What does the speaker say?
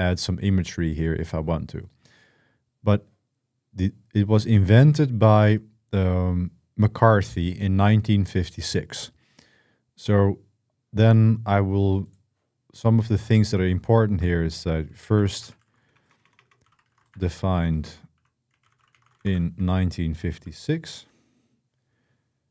add some imagery here if I want to. But it was invented by McCarthy in 1956. So then some of the things that are important here is that first defined in 1956.